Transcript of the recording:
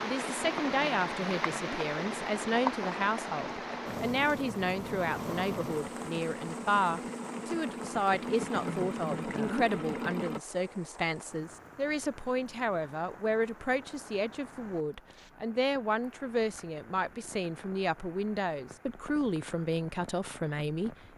It is the second day after her disappearance, as known to the household, and now it is known throughout the neighbourhood, near and far. Suicide is not thought of incredible under the circumstances. There is a point, however, where it approaches the edge of the wood, and there one traversing it might be seen from the upper windows, but cruelly from being cut off from Amy,